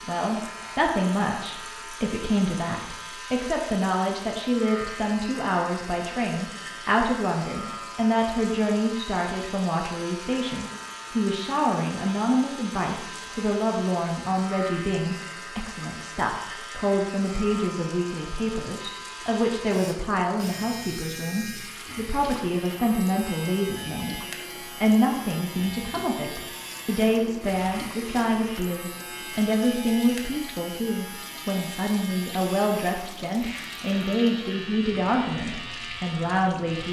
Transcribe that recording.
Well, nothing much, if it came to that, except the knowledge that she lived some 2 hours by train out of London, and that her journey started from Waterloo Station. He was showering anonymous advice to the lovelorn on Reggie Byng's excellent stuff, culled from the pages of weekly papers, of which there was a pile in the housekeeper's room, the property of a sentimental lady's maid. And nothing seemed to come of it. The day was fair, the sky was blue, and everything was peaceful too, when suddenly a well-dressed gent engaged in heated argument, and roundly